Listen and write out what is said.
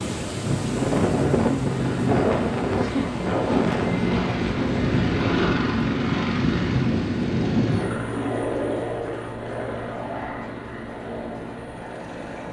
(no speech)